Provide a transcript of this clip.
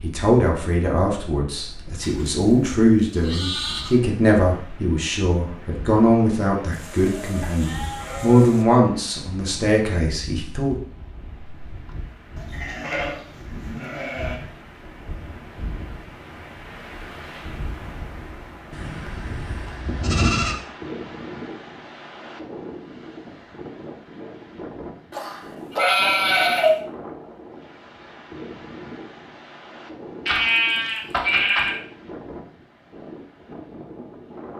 He told Elfrida afterwards that it was all True's doing. He could never, he was sure, have gone on without that good companion. More than once on the staircase he thought